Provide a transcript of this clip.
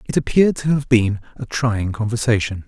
It appeared to have been a trying conversation.